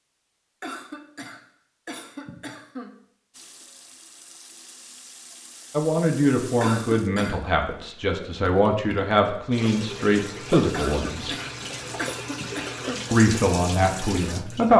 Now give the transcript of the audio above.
I wanted you to form good mental habits, just as I want you to have clean, straight, physical ones. Refill on that, please. About